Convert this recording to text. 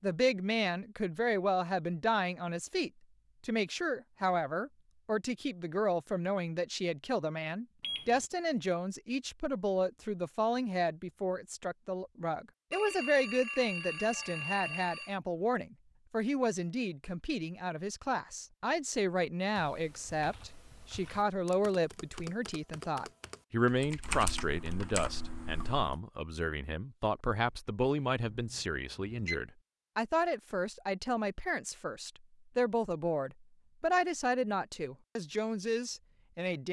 The big man could very well have been dying on his feet. To make sure, however, or to keep the girl from knowing that she had killed a man, Destin and Jones each put a bullet through the falling head before it struck the rug. It was a very good thing that Destin had had ample warning, for he was indeed competing out of his class. I'd say right now, except she caught her lower lip between her teeth and thought. He remained prostrate in the dust, and Tom, observing him, thought perhaps the bully might have been seriously injured. I thought at first I'd tell my parents first. They're both aboard. But I decided not to, as Jones is in a